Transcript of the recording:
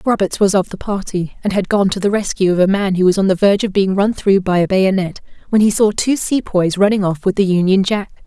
Roberts was of the party and had gone to the rescue of a man who was on the verge of being run through by a bayonet when he saw two sepoys running off with the Union Jack.